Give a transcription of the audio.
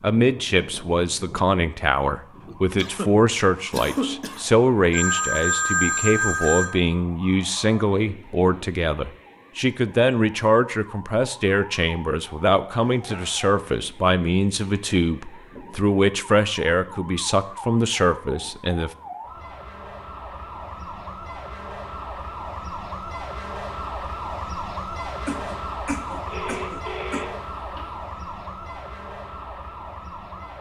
Amidships was the conning tower, with its 4 searchlights, so arranged as to be capable of being used singly or together. She could then recharge her compressed air chambers without coming to the surface by means of a tube, through which fresh air could be sucked from the surface and the